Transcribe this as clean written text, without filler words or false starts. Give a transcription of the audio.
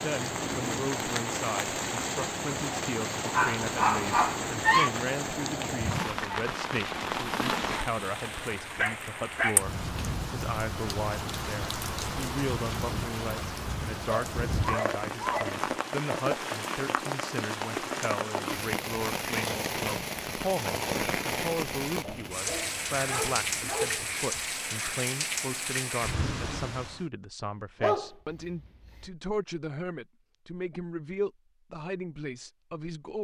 Then, when the roads were inside, he struck flinted steel to the crane at the blade, and flame ran through the trees like a red snake to eat the powder I had placed beneath the hut floor. His eyes were wide and staring. He reeled on buckling legs, and a dark red stain dyed his clothes. Then the hut and 13 sinners went to tell in a great roar of flame and smoke. Paul had as tall as Baruch he was, clad in black from head to foot, in plain, close-fitting garments that somehow suited the somber face. Went in to torture the hermit, to make him reveal the hiding place of his gold.